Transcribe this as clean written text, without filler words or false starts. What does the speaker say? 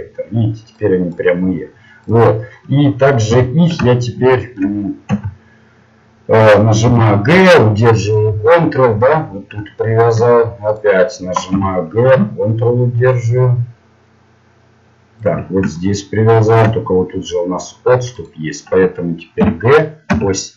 Видите, теперь они прямые. Вот. И также их я теперь нажимаю G, удерживаю Ctrl, да, вот тут привязал, опять нажимаю G, Ctrl удерживаю. Так, вот здесь привязал, только вот тут же у нас отступ есть, поэтому теперь G, ось